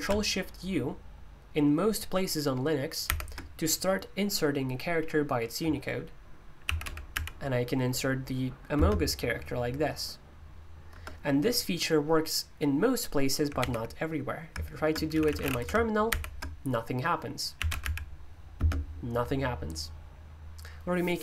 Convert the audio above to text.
Ctrl-Shift-U in most places on Linux to start inserting a character by its Unicode. And I can insert the Amogus character like this. And this feature works in most places, but not everywhere. If I try to do it in my terminal, nothing happens. Nothing happens. Or we make